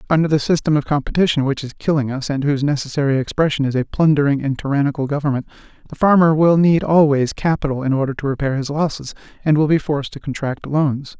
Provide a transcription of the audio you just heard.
under the system of competition which is killing us and whose necessary expression is a plundering and tyrannical government, the farmer will need always capital in order to repair his losses, and will be forced to contract loans.